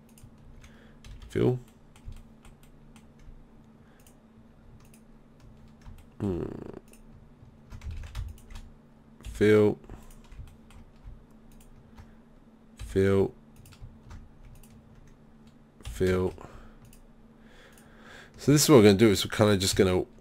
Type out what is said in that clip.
Fill. Fill. Fill. Fill. So this is what we're going to do, is we're kind of just going to